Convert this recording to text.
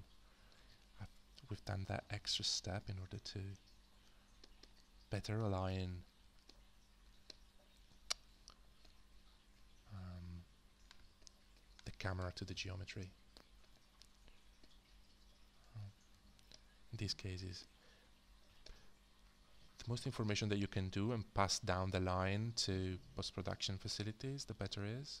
we've done that extra step in order to better align the camera to the geometry. In these cases, the most information that you can do and pass down the line to post-production facilities, the better is.